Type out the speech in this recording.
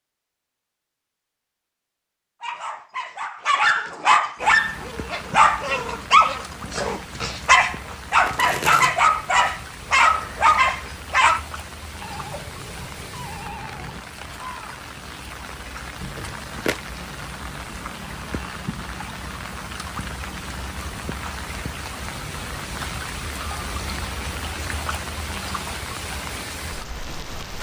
(no speech)